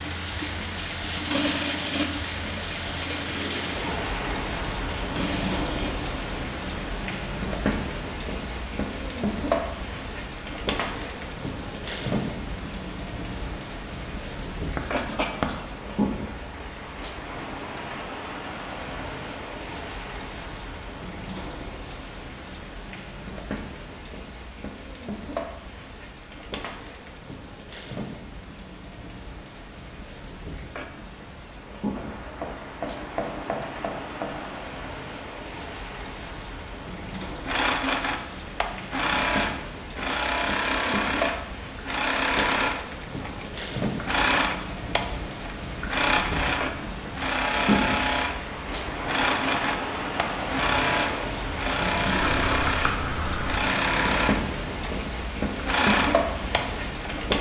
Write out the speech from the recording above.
(no speech)